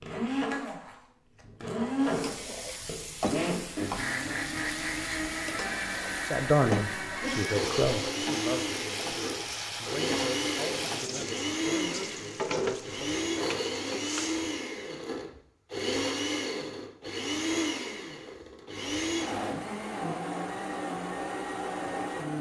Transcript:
That darling. She said so. She loves it.